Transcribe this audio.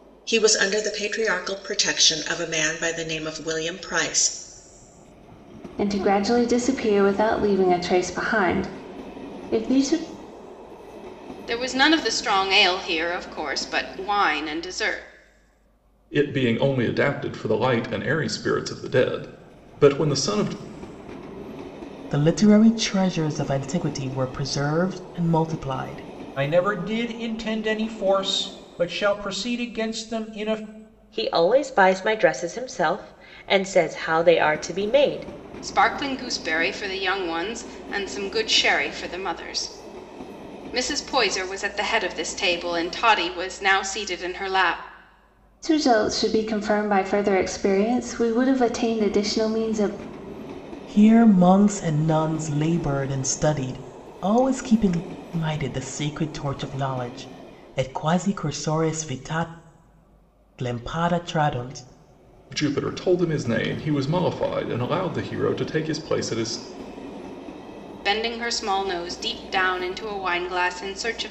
He was under the patriarchal protection of a man by the name of William Price, and to gradually disappear without leaving a trace behind. There was none of the strong ale here, of course, but wine and dessert. It being only adapted for the light and airy spirits of the dead. But when the son of... The literary treasures of antiquity were preserved and multiplied. I never did intend any force, but shall proceed against them in a... He always buys my dresses himself, and says how they are to be made. Sparkling gooseberry for the young ones, and some good sherry for the mothers. Mrs. Poyser was at the head of this table, and Toddy was now seated in her lap. If these results should be confirmed by further experience, we would have attained additional means of... Here monks and nuns labored and studied, always keeping lighted the sacred torch of knowledge, et quasi cursores vitat lampada tradunt. Jupiter told him his name, he was mollified and allowed the hero to take his place at his... Bending her small nose deep down into a wineglass in search of